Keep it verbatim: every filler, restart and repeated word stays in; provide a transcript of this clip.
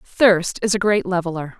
Thirst is a great leveler.